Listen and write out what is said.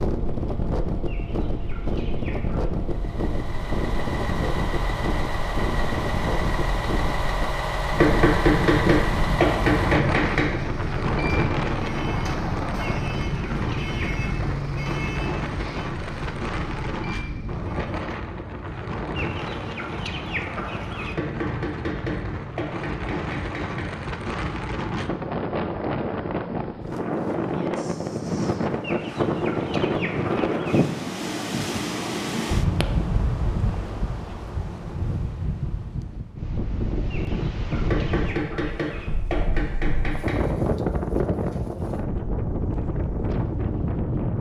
(no speech)